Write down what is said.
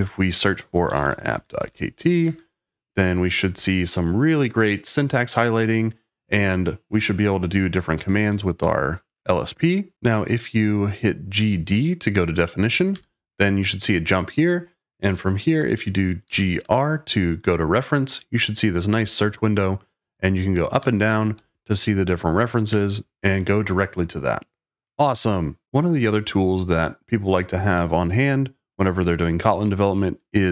If we search for our app.kt, then we should see some really great syntax highlighting, and we should be able to do different commands with our LSP. Now, if you hit GD to go to definition, then you should see a jump here. And from here, if you do GR to go to reference, you should see this nice search window, and you can go up and down to see the different references and go directly to that. Awesome. One of the other tools that people like to have on hand whenever they're doing Kotlin development is